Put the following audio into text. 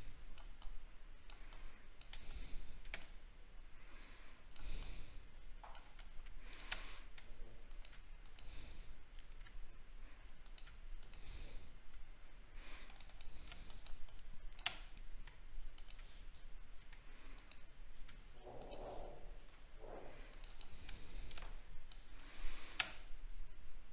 (no speech)